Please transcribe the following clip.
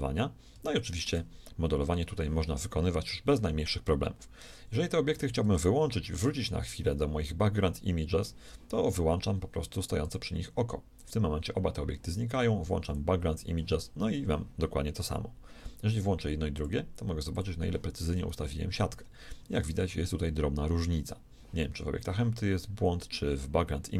No i oczywiście modelowanie tutaj można wykonywać już bez najmniejszych problemów. Jeżeli te obiekty chciałbym wyłączyć i wrócić na chwilę do moich background images, to wyłączam po prostu stojące przy nich oko. W tym momencie oba te obiekty znikają, włączam background images, no i mam dokładnie to samo. Jeżeli włączę jedno i drugie, to mogę zobaczyć, na ile precyzyjnie ustawiłem siatkę. Jak widać, jest tutaj drobna różnica. Nie wiem, czy w obiektach empty jest błąd, czy w background